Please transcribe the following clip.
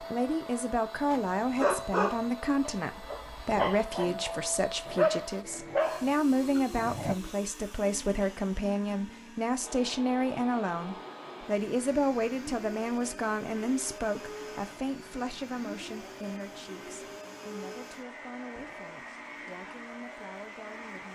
Lady Isabel Carlyle had spent it on the continent, that refuge for such fugitives. Now moving about from place to place with her companion, now stationary and alone, Lady Isabel waited till the man was gone and then spoke, a faint flush of emotion in her cheeks, and never to have gone away from it, walking in the flower garden with